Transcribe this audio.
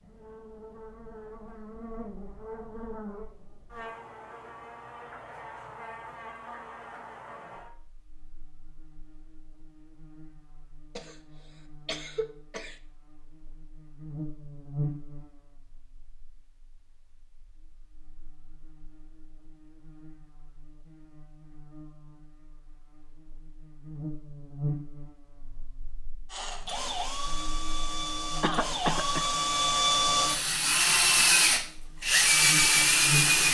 (no speech)